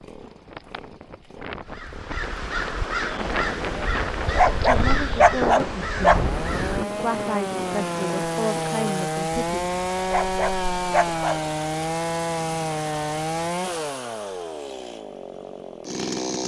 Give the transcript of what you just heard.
Quartais de pessoas por caindo com tudo.